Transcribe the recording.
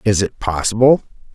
Is it possible?